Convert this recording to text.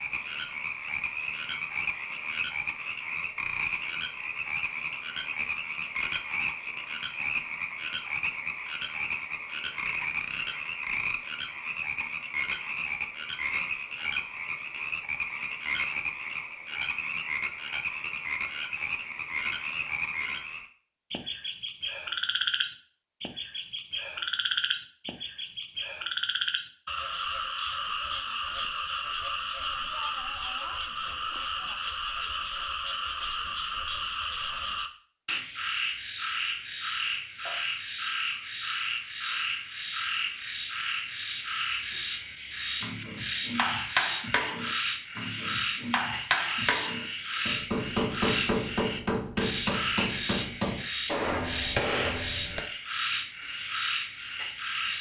(no speech)